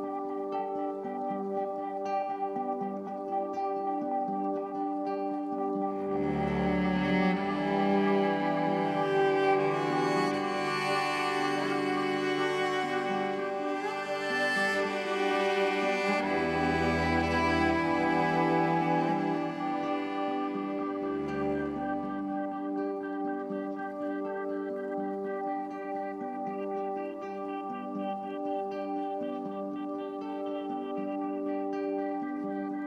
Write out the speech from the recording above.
(no speech)